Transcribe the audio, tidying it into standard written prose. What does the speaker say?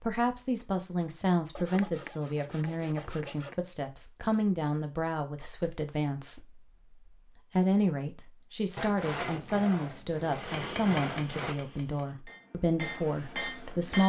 Perhaps these bustling sounds prevented Sylvia from hearing approaching footsteps coming down the brow with swift advance. At any rate, she started and suddenly stood up as someone entered the open door. Been before, to the small